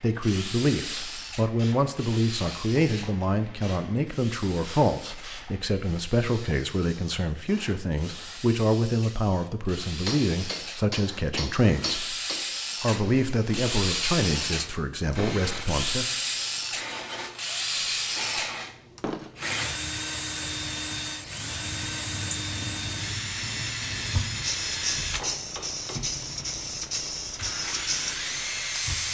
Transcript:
they create beliefs. But when once the beliefs are created, the mind cannot make them true or false, except in the special case where they concern future things which are within the power of the person believing, such as catching trains. Our belief that the Emperor of China exists, for example, rests upon